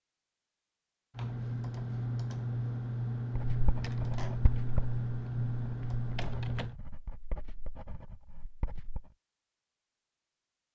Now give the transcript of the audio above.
(no speech)